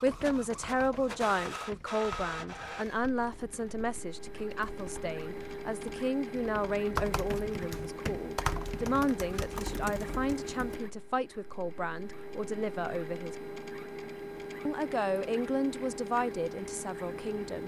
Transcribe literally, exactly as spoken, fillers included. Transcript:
With them was a terrible giant called Colbrand, and Anlaf had sent a message to King Athelstane, as the king who now reigned over all England was called, demanding that he should either find a champion to fight with Colbrand or deliver over his. Long ago, England was divided into several kingdoms.